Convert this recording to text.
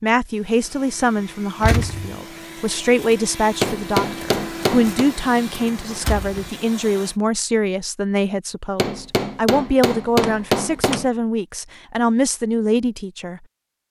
Matthew, hastily summoned from the harvest field, was straightway dispatched for the doctor, who in due time came to discover that the injury was more serious than they had supposed. "I won't be able to go around for 6 or 7 weeks, and I'll miss the new lady teacher,"